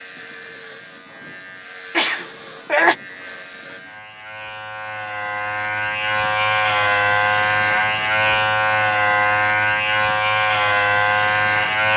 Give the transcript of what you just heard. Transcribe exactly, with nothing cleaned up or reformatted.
(no speech)